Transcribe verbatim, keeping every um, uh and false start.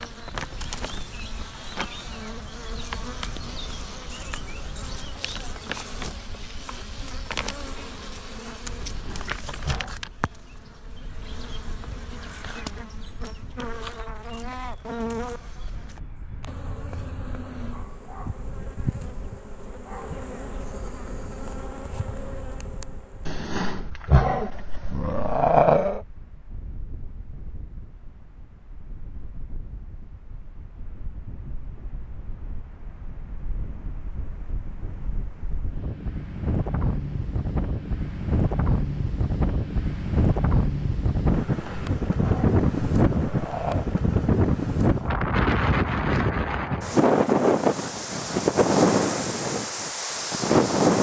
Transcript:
(no speech)